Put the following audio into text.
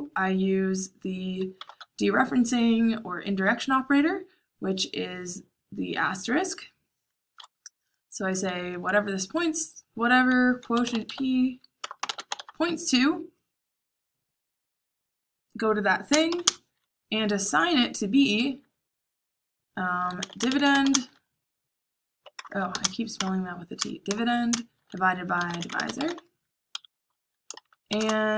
I use the dereferencing or indirection operator, which is the asterisk. So I say whatever quotient P points to, go to that thing and assign it to be dividend, oh, I keep spelling that with a T, dividend divided by divisor. And